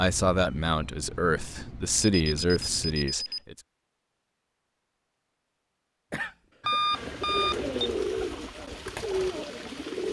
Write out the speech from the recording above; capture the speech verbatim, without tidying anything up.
I saw that mount as Earth. The city is Earth's cities. It's